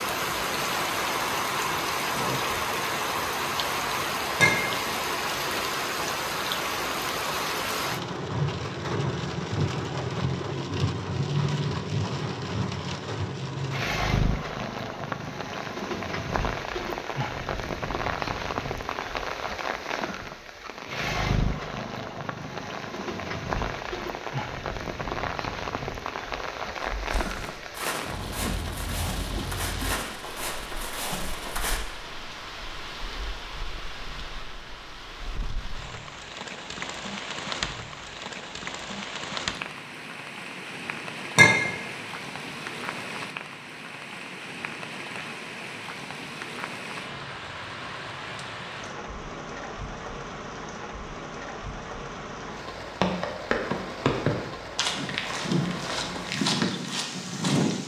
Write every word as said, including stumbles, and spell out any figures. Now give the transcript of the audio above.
(no speech)